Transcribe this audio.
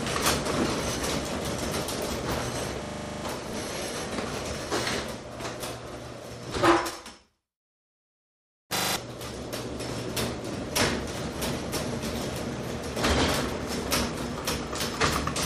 (no speech)